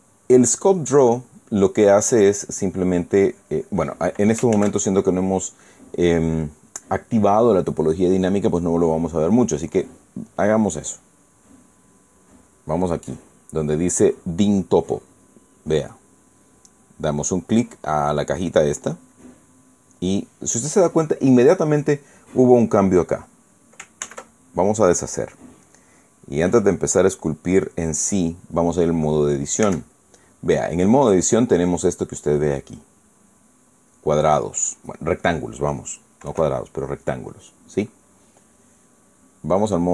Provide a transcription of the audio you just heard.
El Scope Draw lo que hace es simplemente, bueno, en estos momentos, siendo que no hemos activado la topología dinámica, pues no lo vamos a ver mucho, así que hagamos eso. Vamos aquí, donde dice Dim Topo. Vea, damos un clic a la cajita esta y si usted se da cuenta, inmediatamente hubo un cambio acá. Vamos a deshacer. Y antes de empezar a esculpir en sí, vamos a ir al modo de edición. Vea, en el modo de edición tenemos esto que usted ve aquí. Cuadrados, bueno, rectángulos, vamos. No cuadrados, pero rectángulos, ¿sí? Vamos al modo